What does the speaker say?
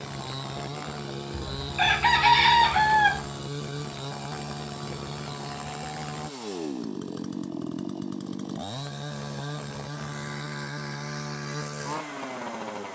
(no speech)